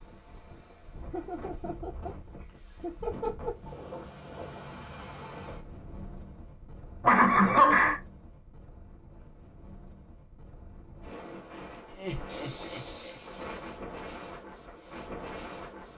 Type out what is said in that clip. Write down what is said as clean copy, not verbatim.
(no speech)